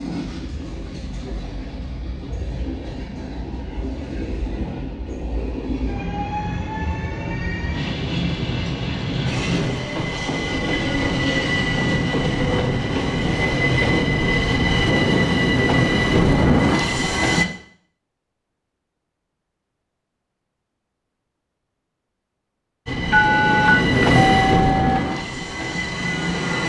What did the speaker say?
(no speech)